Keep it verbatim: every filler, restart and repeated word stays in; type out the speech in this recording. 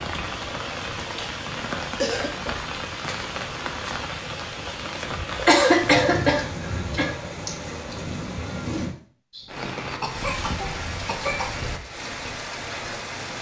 (no speech)